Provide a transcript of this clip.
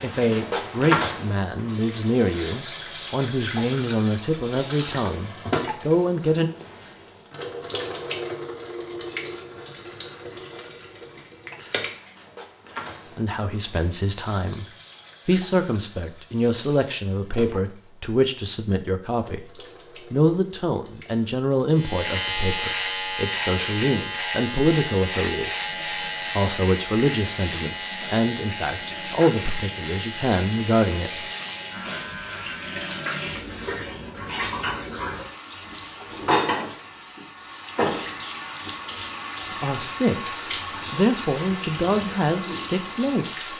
If a great man lives near you, one whose name is on the tip of every tongue, go and get an... and how he spends his time. Be circumspect in your selection of a paper to which to submit your copy. Know the tone and general import of the paper, its social leaning and political affiliation, also its religious sentiments, and, in fact, all the particulars you can regarding it. Are 6. Therefore, the dog has 6 legs.